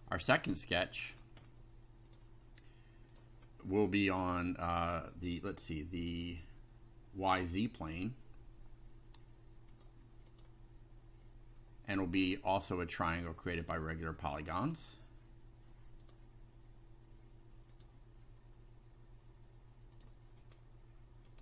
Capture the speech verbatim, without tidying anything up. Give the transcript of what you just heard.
Our second sketch will be on uh, the, let's see, the Y Z plane, and will be also a triangle created by regular polygons.